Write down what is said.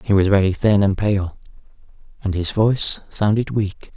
He was very thin and pale, and his voice sounded weak.